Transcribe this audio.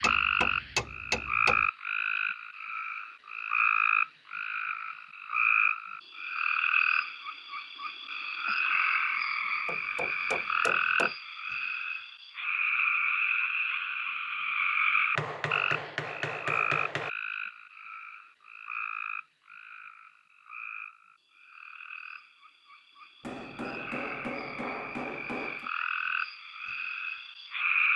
(no speech)